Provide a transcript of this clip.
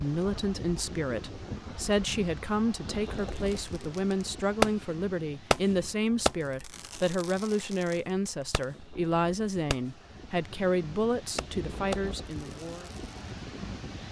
militant in spirit, said she had come to take her place with the women struggling for liberty in the same spirit that her revolutionary ancestor, Eliza Zane, had carried bullets to the fighters in the war.